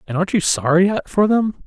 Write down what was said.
And aren't you sorry for them?